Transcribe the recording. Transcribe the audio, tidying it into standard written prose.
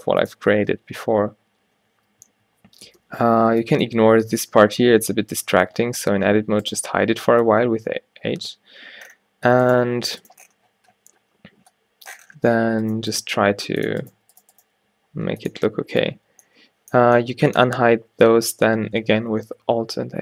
what I've created before. You can ignore this part here, it's a bit distracting, so in edit mode just hide it for a while with H. And then just try to make it look okay. You can unhide those then again with Alt and